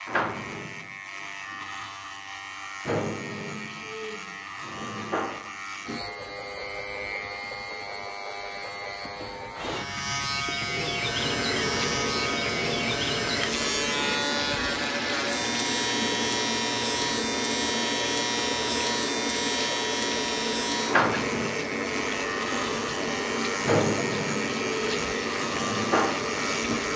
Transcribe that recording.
(no speech)